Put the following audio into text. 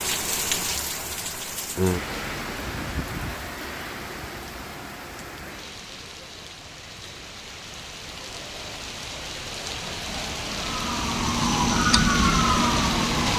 (no speech)